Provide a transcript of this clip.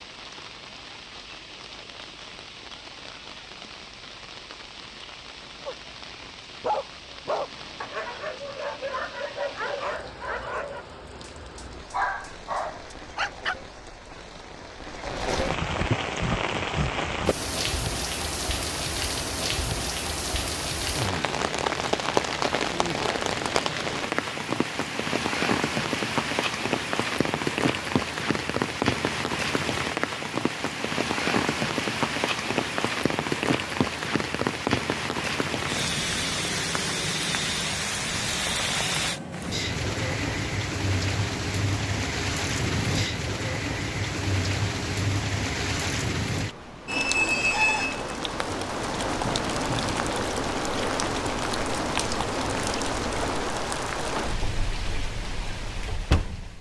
(no speech)